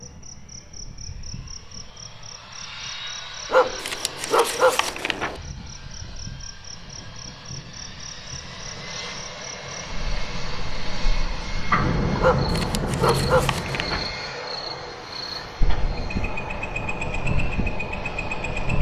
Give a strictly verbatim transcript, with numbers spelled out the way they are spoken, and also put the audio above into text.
(no speech)